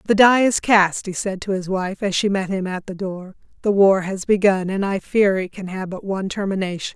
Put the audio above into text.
"The die is cast," he said to his wife as she met him at the door. "The war has begun, and I fear it can have but one termination.